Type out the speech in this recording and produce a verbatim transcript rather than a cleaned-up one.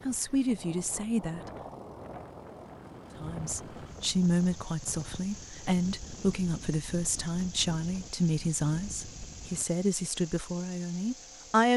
How sweet of you to say that. Times, she murmured quite softly, and, looking up for the first time shyly to meet his eyes, he said as he stood before Ione, I